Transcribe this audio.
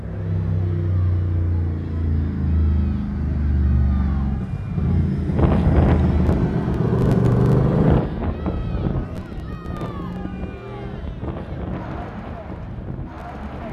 (no speech)